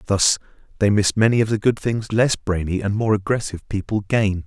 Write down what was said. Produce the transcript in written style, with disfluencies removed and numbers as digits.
Thus, they miss many of the good things less brainy and more aggressive people gain.